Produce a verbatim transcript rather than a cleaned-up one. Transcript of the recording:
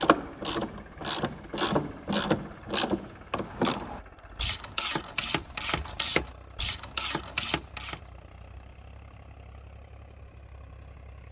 (no speech)